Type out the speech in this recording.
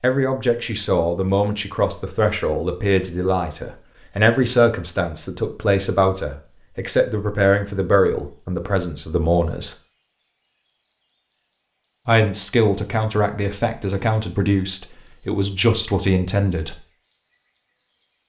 Every object she saw the moment she crossed the threshold appeared to delight her, and every circumstance that took place about her, except the preparing for the burial and the presence of the mourners. I hadn't skill to counteract the effect his account had produced. It was just what he intended.